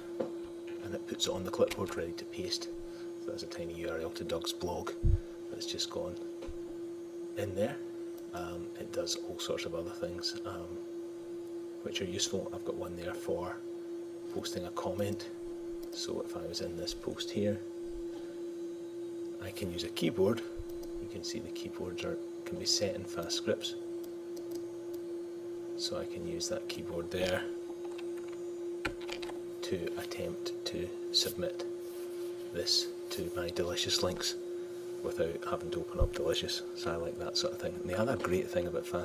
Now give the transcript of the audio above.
and it puts it on the clipboard ready to paste. So that's a tiny URL to Doug's blog that's just gone in there. It does all sorts of other things which are useful. I've got one there for posting a comment, so if I was in this post here, I can use a keyboard. You can see the keyboards can be set in fast scripts, so I can use that keyboard there to attempt to submit this to my Delicious links without having to open up Delicious. So I like that sort of thing. And the other great thing about fast